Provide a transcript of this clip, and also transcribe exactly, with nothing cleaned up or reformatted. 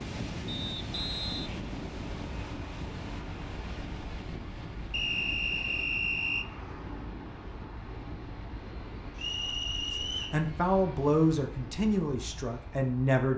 And foul blows are continually struck and never